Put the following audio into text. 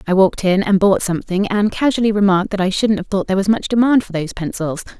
I walked in and bought something and casually remarked that I shouldn't have thought there was much demand for those pencils.